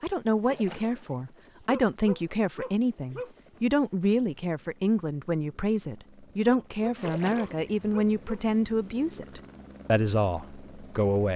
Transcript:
I don't know what you care for. I don't think you care for anything. You don't really care for England when you praise it. You don't care for America even when you pretend to abuse it. That is all. Go away.